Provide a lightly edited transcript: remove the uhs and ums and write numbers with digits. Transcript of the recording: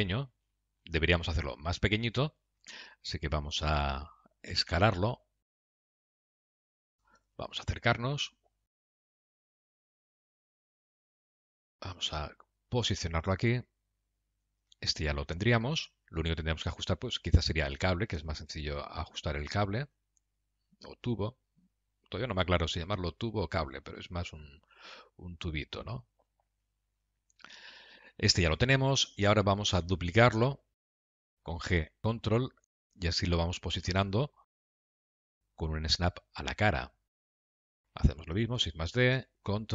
pequeño, deberíamos hacerlo más pequeñito, así que vamos a escalarlo. Vamos a acercarnos. Vamos a posicionarlo aquí. Este ya lo tendríamos. Lo único que tendríamos que ajustar, pues quizás sería el cable, que es más sencillo ajustar el cable o tubo. Todavía no me aclaro si llamarlo tubo o cable, pero es más un tubito, ¿no? Este ya lo tenemos y ahora vamos a duplicarlo con G Control y así lo vamos posicionando con un snap a la cara. Hacemos lo mismo, Shift+D, Control.